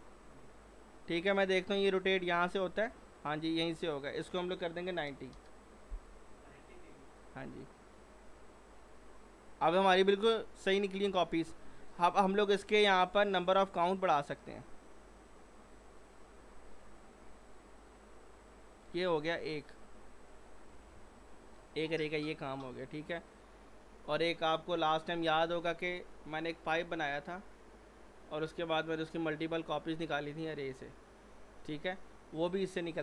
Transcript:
ठीक है, मैं देखता हूँ ये रोटेट यहाँ से होता है, हाँ जी यहीं से होगा, इसको हम लोग कर देंगे 90। हाँ जी, अब हमारी बिल्कुल सही निकली हैं कॉपीज़। अब हम लोग इसके यहाँ पर नंबर ऑफ़ काउंट बढ़ा सकते हैं। ये हो गया एक अरे का ये काम हो गया, ठीक है। और एक आपको लास्ट टाइम याद होगा कि मैंने एक पाइप बनाया था और उसके बाद मैंने उसकी मल्टीपल कॉपीज़ निकाली थी अरे से, ठीक है, वो भी इससे निकल